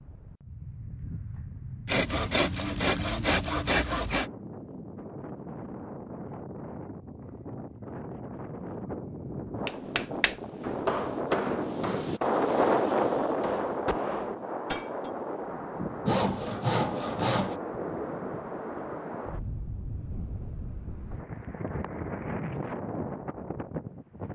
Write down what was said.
(no speech)